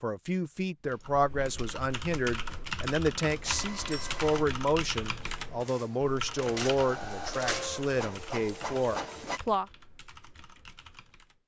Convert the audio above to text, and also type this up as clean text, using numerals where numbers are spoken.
For a few feet their progress was unhindered, and then the tank ceased its forward motion, although the motor still roared and the track slid on the cave floor. Plop.